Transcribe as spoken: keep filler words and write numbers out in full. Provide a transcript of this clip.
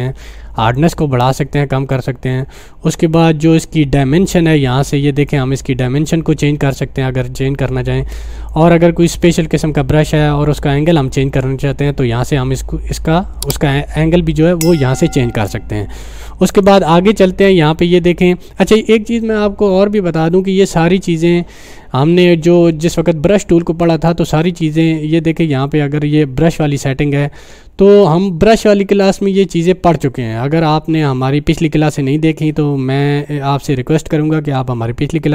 हैं, हार्डनेस को बढ़ा सकते हैं, कम कर सकते हैं। उसके बाद जो इसकी डायमेंशन है, यहाँ से ये देखें हम इसकी डायमेंशन को चेंज कर सकते हैं अगर चेंज करना चाहें। और अगर कोई स्पेशल किस्म का ब्रश है और उसका एंगल हम चेंज करना चाहते हैं तो यहाँ से हम इसको इसका उसका एंगल भी जो है वो यहाँ से चेंज कर सकते हैं। उसके बाद आगे चलते हैं, यहाँ पे ये देखें। अच्छा, एक चीज़ मैं आपको और भी बता दूं कि ये सारी चीज़ें हमने जो जिस वक्त ब्रश टूल को पढ़ा था तो सारी चीज़ें ये देखें यहाँ पे अगर ये ब्रश वाली सेटिंग है तो हम ब्रश वाली क्लास में ये चीज़ें पढ़ चुके हैं। अगर आपने हमारी पिछली क्लासें नहीं देखी तो मैं आपसे रिक्वेस्ट करूँगा कि आप हमारी पिछली क्लास